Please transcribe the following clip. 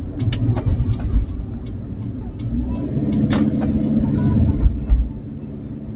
(no speech)